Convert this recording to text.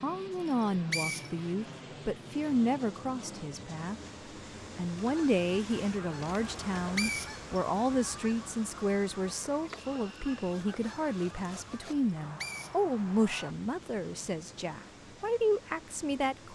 On and on walked the youth, but fear never crossed his path. And one day he entered a large town where all the streets and squares were so full of people he could hardly pass between them. "Oh, Musha, mother," says Jack, "why do you ax me that